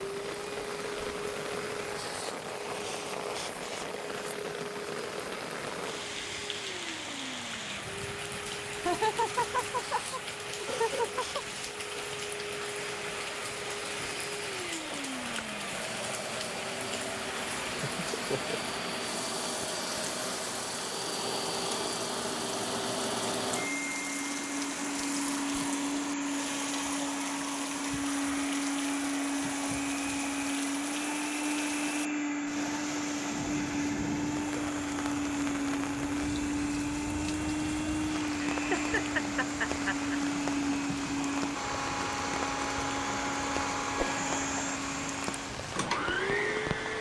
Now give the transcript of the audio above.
(no speech)